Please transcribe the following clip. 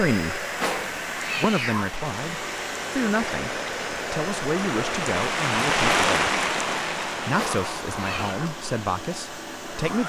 Marry me. One of them replied, Fear nothing. Tell us where you wish to go, and we will take you there. Naxos is my home, said Bacchus. Take me